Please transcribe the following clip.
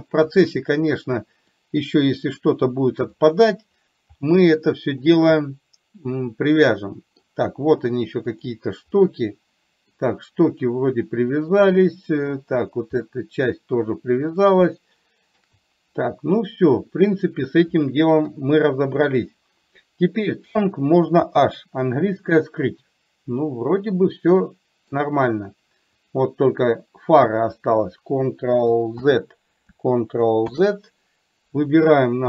В процессе, конечно, еще если что-то будет отпадать, мы это все дело привяжем. Так, вот они еще какие-то штуки. Так, штуки вроде привязались. Так, вот эта часть тоже привязалась. Так, ну все, в принципе, с этим делом мы разобрались. Теперь танк можно аж, английское скрыть. Ну, вроде бы все нормально. Вот только фара осталась. Ctrl-Z. Ctrl-Z. Выбираем